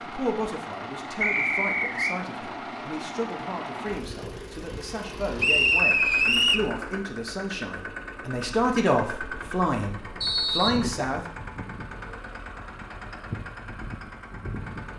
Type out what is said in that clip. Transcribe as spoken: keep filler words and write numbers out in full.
Poor Butterfly was terribly frightened at the sight of him, and he struggled hard to free himself so that the sash bow gave way and he flew off into the sunshine. And they started off flying, flying south